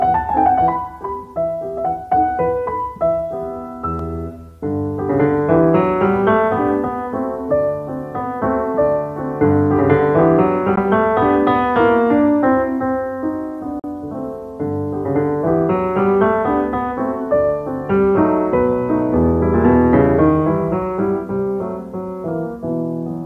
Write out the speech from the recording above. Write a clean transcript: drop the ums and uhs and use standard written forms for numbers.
(no speech)